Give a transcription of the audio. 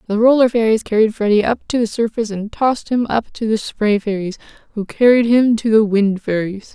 The roller fairies carried Freddy up to the surface and tossed him up to the spray fairies, who carried him to the wind fairies.